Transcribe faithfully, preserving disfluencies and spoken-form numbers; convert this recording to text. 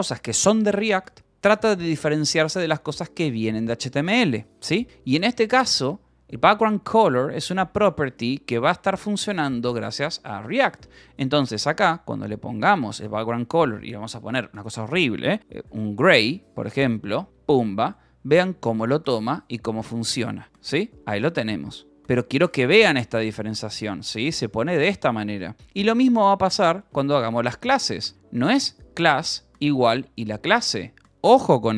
cosas que son de React trata de diferenciarse de las cosas que vienen de H T M L, ¿sí? Y en este caso, el background color es una property que va a estar funcionando gracias a React. Entonces acá, cuando le pongamos el background color y vamos a poner una cosa horrible, ¿eh? un gray, por ejemplo, pumba, vean cómo lo toma y cómo funciona, ¿sí? Ahí lo tenemos. Pero quiero que vean esta diferenciación, ¿sí? Se pone de esta manera. Y lo mismo va a pasar cuando hagamos las clases. No es class igual y la clase. Ojo con